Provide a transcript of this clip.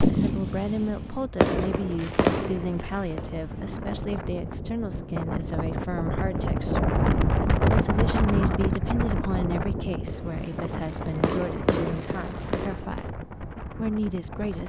Simple bread and milk poultice may be used as soothing palliative, especially if the external skin is of a firm, hard texture. Resolution may be depended upon in every case where ABIS has been resorted to in time. Paragraph 5. Where need is greatest,